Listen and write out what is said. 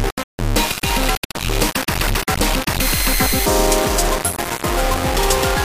(no speech)